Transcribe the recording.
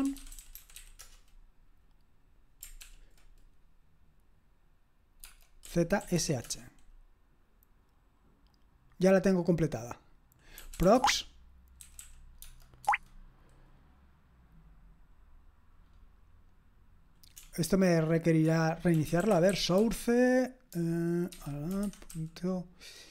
ZSH. Ya la tengo completada. Prox. Esto me requerirá reiniciarlo. A ver, source.